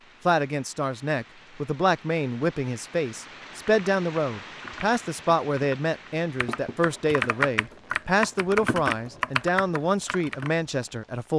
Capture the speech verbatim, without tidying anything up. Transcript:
flat against Star's neck, with the black mane whipping his face, sped down the road, past the spot where they had met Andrews that first day of the raid, past the Widow Fry's, and down the one street of Manchester at a full